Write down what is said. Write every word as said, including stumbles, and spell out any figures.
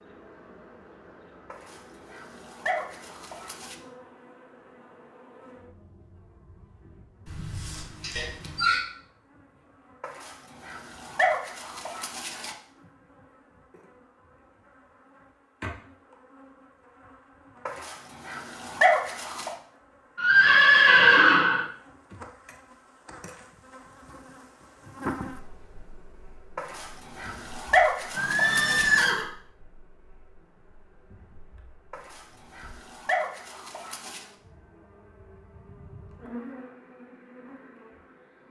(no speech)